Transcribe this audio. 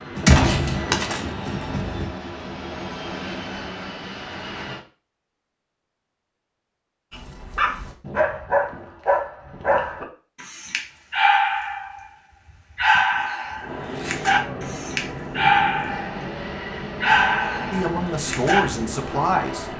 Among the stores and supplies.